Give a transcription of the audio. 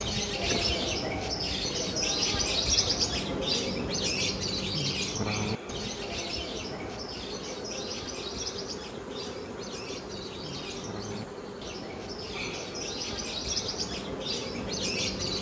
kurang lebih kurang lebih